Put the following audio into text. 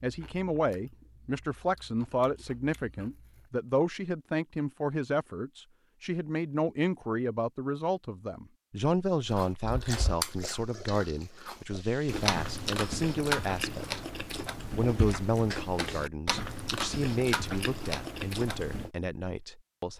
As he came away, Mr. Flexen thought it significant that though she had thanked him for his efforts, she had made no inquiry about the result of them. Jean Valjean found himself in a sort of garden which was very vast and of singular aspect, one of those melancholy gardens which seem made to be looked at in winter and at night.